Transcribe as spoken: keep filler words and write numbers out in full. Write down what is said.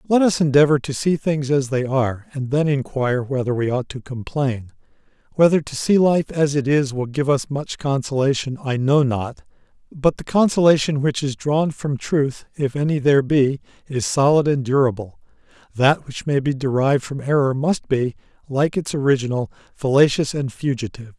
Let us endeavor to see things as they are, and then inquire whether we ought to complain. Whether to see life as it is will give us much consolation, I know not, but the consolation which is drawn from truth, if any there be, is solid and durable. That which may be derived from error must be, like its original, fallacious and fugitive.